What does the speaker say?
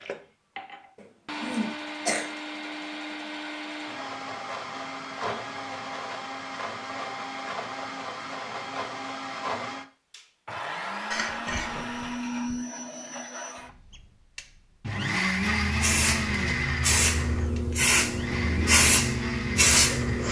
(no speech)